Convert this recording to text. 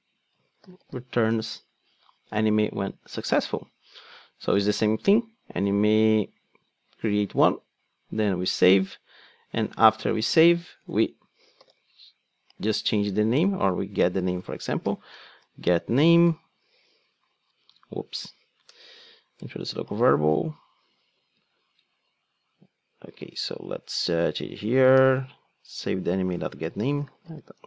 returns anime when successful. So it's the same thing. Anime create one, then we save, and after we save, we just change the name, or we get the name, for example, get name, introduce local variable. Okay, so let's change here, save the anime.getName.